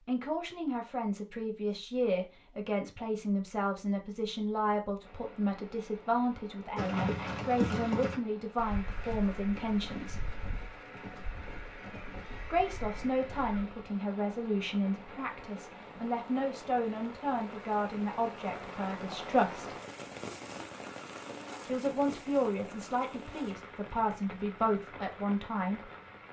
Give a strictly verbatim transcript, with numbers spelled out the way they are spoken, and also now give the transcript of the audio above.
In cautioning her friends the previous year against placing themselves in a position liable to put them at a disadvantage with Aylmer, Grace had unwittingly divined the former's intentions. Grace lost no time in putting her resolution into practice, and left no stone unturned regarding the object of her distrust. She was at once furious and slightly pleased that the person could be both at one time.